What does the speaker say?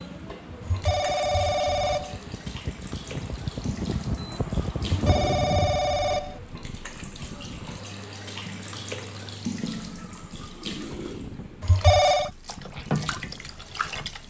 (no speech)